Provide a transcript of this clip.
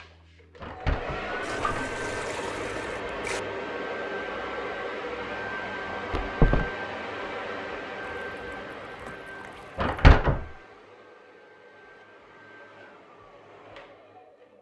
(no speech)